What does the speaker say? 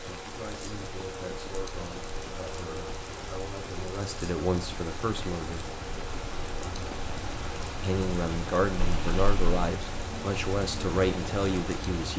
If you find somebody to let Dex work on her, I will have them arrested at once for the first murder. Hanging around the garden when Bernard arrives, much less to write and tell you that he was here.